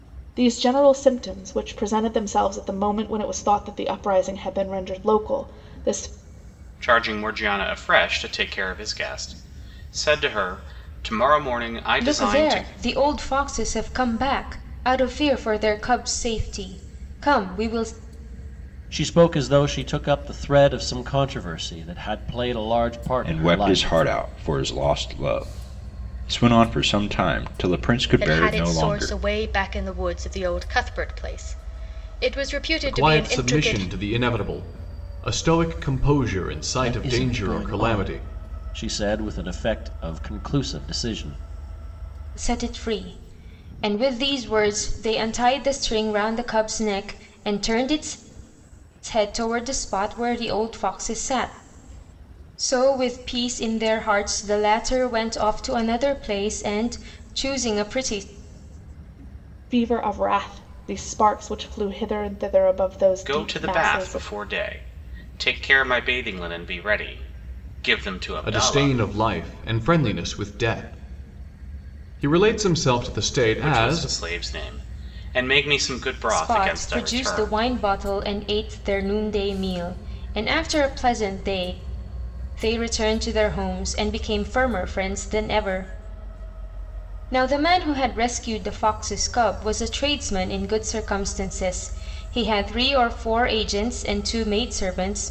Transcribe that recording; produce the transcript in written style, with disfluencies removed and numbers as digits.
These general symptoms, which presented themselves at the moment when it was thought that the uprising had been rendered local, charging Morgiana afresh to take care of his guest, said to her, "Tomorrow morning I design to—" The old foxes have come back, out of fear for their cub's safety. Come, we will— She spoke as though she took up the thread of some controversy that had played a large part in her life. And wept his heart out for his lost love. This went on for some time, till the prince could bear it no longer. It had its source away back in the woods of the old Cuthbert place. It was reputed to be an intricate— submission to the inevitable, a stoic composure in sight of danger or calamity, she said with an effect of conclusive decision. Set it free. And with these words they untied the string round the cub's neck and turned its head toward the spot where the old foxes sat. So with peace in their hearts the latter went off to another place, and, choosing a pretty fever of wrath, these sparks which flew hither and thither above those Go to the bath before day. Take care of my bathing linen, be ready. Give them to Abdallah. A disdain of life and friendliness with death. He relates himself to the state as— which was the slave's name. And make me some good broth against I return. Produced the wine bottle and ate their noonday meal, and after a pleasant day they returned to their homes and became firmer friends than ever. Now the man who had rescued the fox's cub was a tradesman in good circumstances. He had 3 or 4 agents and 2 maidservants,